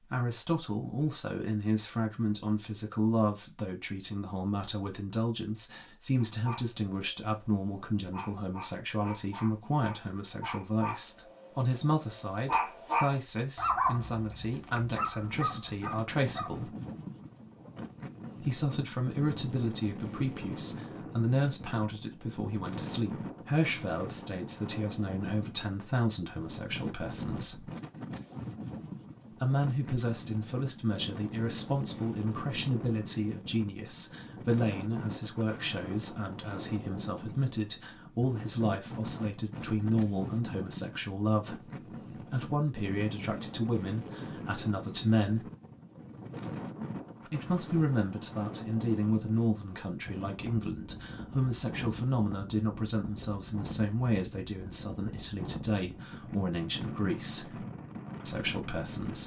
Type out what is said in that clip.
Aristotle also, in his fragment on physical love, though treating the whole matter with indulgence, seems to have distinguished abnormal congenital homosexuality from acquired homosexual vice. On his mother's side, phthisis, insanity, and eccentricity are traceable. He suffered from irritability of the prepuce, and the nurse powdered it before he went to sleep. Hirschfeld states that he has known over 10,000 homosexual persons. A man who possessed in fullest measure the irresponsible impressionability of genius, Verlaine, as his work shows, and as he himself admitted, all his life oscillated between normal and homosexual love. At one period attracted to women, at another to men. It must be remembered that, in dealing with a northern country like England, homosexual phenomena do not present themselves in the same way as they do in southern Italy today, or in ancient Greece. Sexual persons.